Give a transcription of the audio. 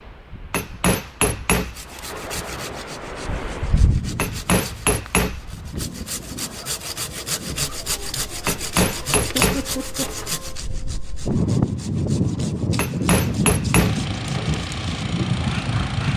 (no speech)